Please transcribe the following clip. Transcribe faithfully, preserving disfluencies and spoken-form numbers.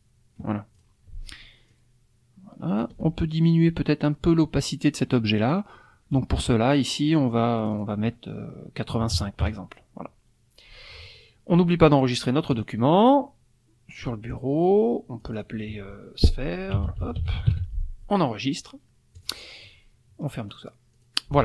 Voilà. Voilà. On peut diminuer peut-être un peu l'opacité de cet objet-là. Donc pour cela, ici, on va, on va mettre euh, quatre-vingt-cinq par exemple. Voilà. On n'oublie pas d'enregistrer notre document sur le bureau. On peut l'appeler euh, sphère. Hop. On enregistre. On ferme tout ça.